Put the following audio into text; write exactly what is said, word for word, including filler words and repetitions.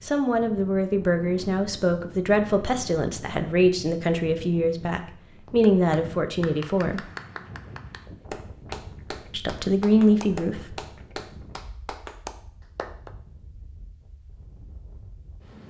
Some one of the worthy burghers now spoke of the dreadful pestilence that had raged in the country a few years back, meaning that of fourteen eighty-four. Up to the green leafy roof.